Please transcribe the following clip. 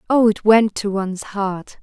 Oh, it went to one's heart.